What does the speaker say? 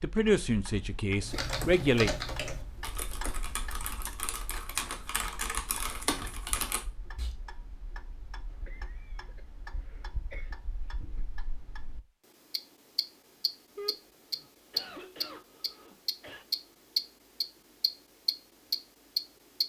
The producer in such a case regulates